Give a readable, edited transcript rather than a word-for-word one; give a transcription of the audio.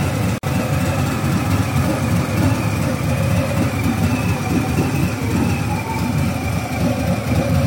(no speech)